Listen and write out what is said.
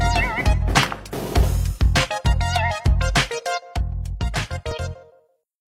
(no speech)